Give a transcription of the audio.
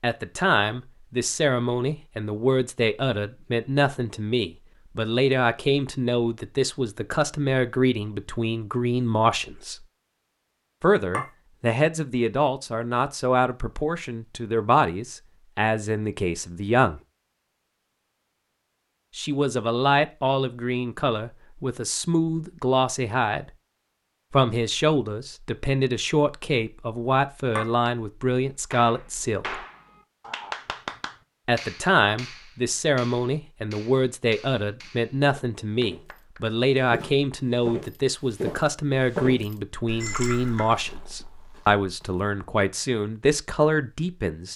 At the time, this ceremony and the words they uttered meant nothing to me, but later I came to know that this was the customary greeting between green Martians. Further, the heads of the adults are not so out of proportion to their bodies as in the case of the young. She was of a light olive green color with a smooth, glossy hide. From his shoulders depended a short cape of white fur lined with brilliant scarlet silk. At the time, this ceremony and the words they uttered meant nothing to me, but later I came to know that this was the customary greeting between green Martians. I was to learn quite soon, this color deepens